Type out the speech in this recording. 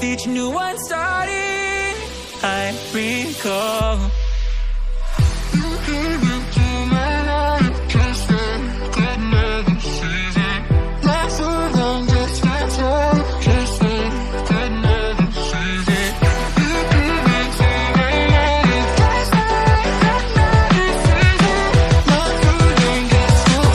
each new one starting, I recall. You came into my life just like I'd never seen it. Not so long, just that time, just like I'd never seen it. You came into my life just like I'd never seen it. Not so long, just that